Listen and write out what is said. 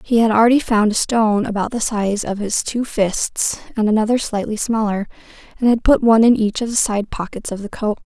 He had already found a stone about the size of his 2 fists and another slightly smaller, and had put one in each of the side pockets of the coat.